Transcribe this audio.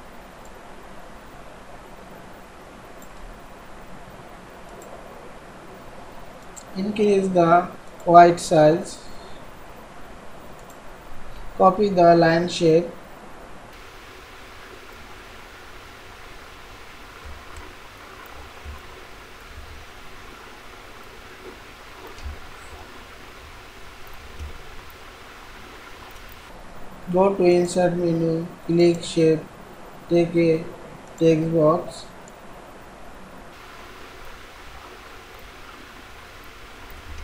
Increase the white size, copy the line shape, go to insert menu, click shape, take a text box,